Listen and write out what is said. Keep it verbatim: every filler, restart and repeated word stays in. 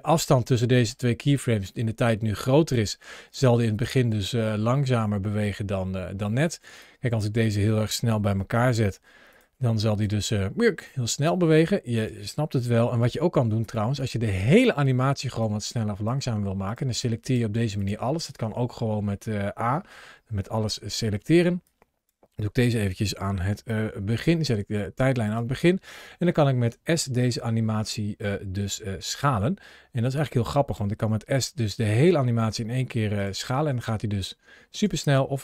afstand tussen deze twee keyframes in de tijd nu groter is, zal die in het begin dus uh, langzamer bewegen dan, uh, dan net. Kijk, als ik deze heel erg snel bij elkaar zet, dan zal die dus uh, heel snel bewegen. Je snapt het wel. En wat je ook kan doen trouwens, als je de hele animatie gewoon wat sneller of langzamer wil maken, dan selecteer je op deze manier alles. Dat kan ook gewoon met uh, A, met alles selecteren. Dan doe ik deze eventjes aan het uh, begin. Dan zet ik de tijdlijn aan het begin. En dan kan ik met S deze animatie uh, dus uh, schalen. En dat is eigenlijk heel grappig, want ik kan met S dus de hele animatie in één keer uh, schalen. En dan gaat hij dus super snel of